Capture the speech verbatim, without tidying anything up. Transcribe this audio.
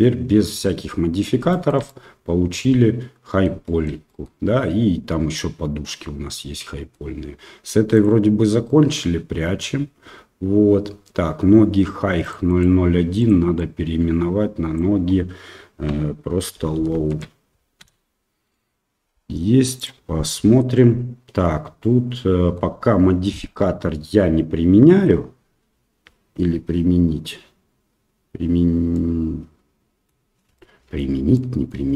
теперь без всяких модификаторов получили хайпольку, да, и там еще подушки у нас есть хайпольные. С этой вроде бы закончили, прячем. Вот, так, ноги хайх ноль ноль один надо переименовать на ноги э, просто low. Есть, посмотрим. Так, тут э, пока модификатор я не применяю. Или применить. Примен... Применить, не применить.